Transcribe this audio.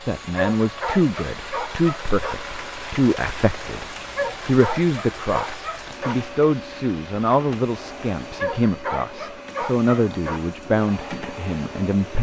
That man was too good, too perfect, too affected. He refused the cross. He bestowed sous on all the little scamps he came across, till another duty which bound him and impelled